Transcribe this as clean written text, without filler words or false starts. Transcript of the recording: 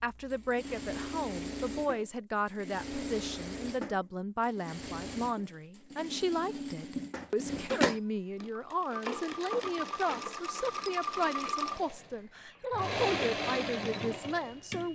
After the break-up at home, the boys had got her that position in the Dublin by Lamplight laundry, and she liked it. "Always carry me in your arms and lay me across or set me upright in some postern, and I'll hold it either with this lance or